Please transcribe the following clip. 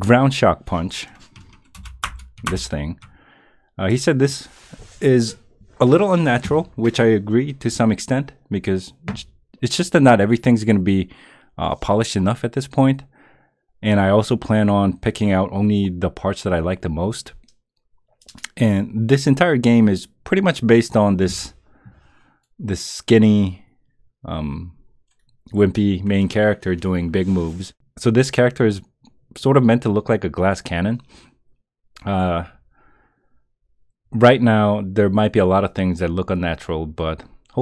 Ground Shock Punch. This thing. He said this is a little unnatural, which I agree to some extent, because it's just that not everything's going to be polished enough at this point. And I also plan on picking out only the parts that I like the most. And this entire game is pretty much based on this skinny, wimpy main character doing big moves. So this character is sort of meant to look like a glass cannon. Right now, there might be a lot of things that look unnatural, but